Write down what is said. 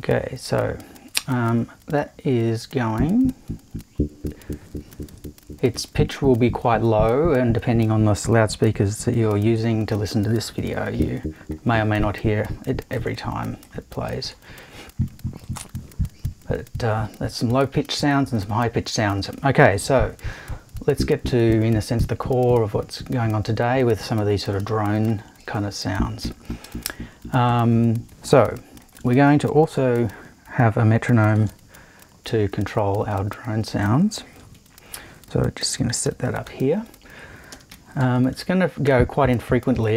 Okay, so that is going, its pitch will be quite low, and depending on the loudspeakers that you're using to listen to this video, you may or may not hear it every time it plays. But that's some low pitch sounds and some high pitch sounds. Okay, so let's get to, in a sense, the core of what's going on today with some of these sort of drone kind of sounds. So we're going to also have a metronome to control our drone sounds. So just going to set that up here. It's going to go quite infrequently.